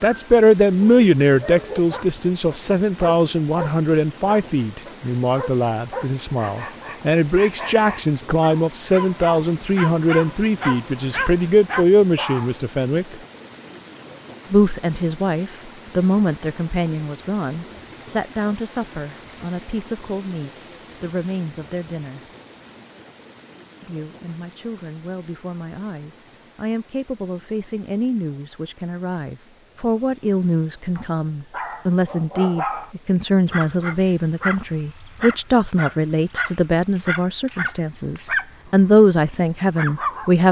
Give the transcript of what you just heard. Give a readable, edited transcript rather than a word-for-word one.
That's better than millionaire Dexter's distance of 7,105 feet, remarked the lad, with a smile. And it breaks Jackson's climb of 7,303 feet, which is pretty good for your machine, Mr. Fenwick. Booth and his wife, the moment their companion was gone, sat down to supper on a piece of cold meat, the remains of their dinner. You and my children well before my eyes, I am capable of facing any news which can arrive. For what ill news can come, unless indeed it concerns my little babe in the country, which doth not relate to the badness of our circumstances, and those, I thank heaven, we have